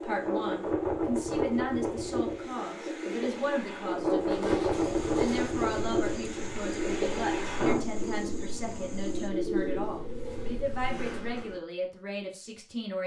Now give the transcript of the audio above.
Part 1. Conceive it not as the sole cause, but as one of the causes of the emotion, and therefore our love or hatred towards it will be less. Here 10 times per second, no tone is heard at all. But if it vibrates regularly at the rate of 16 or